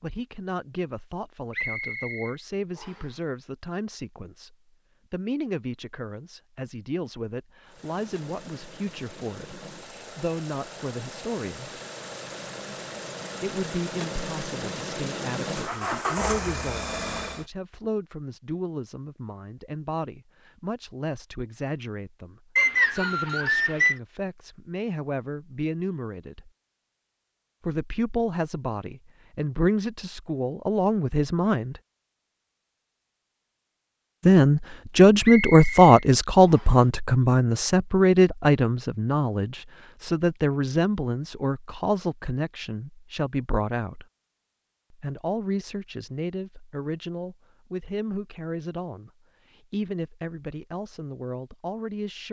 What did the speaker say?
but he cannot give a thoughtful account of the war save as he preserves the time sequence. The meaning of each occurrence, as he deals with it, lies in what was future for it, though not for the historian. It would be impossible to state adequately the evil results which have flowed from this dualism of mind and body, much less to exaggerate them. Some of the more striking effects may, however, be enumerated. For the pupil has a body, and brings it to school along with his mind. Then judgment or thought is called upon to combine the separated items of knowledge so that their resemblance or causal connection shall be brought out. And all research is native, original, with him who carries it on, even if everybody else in the world already is sure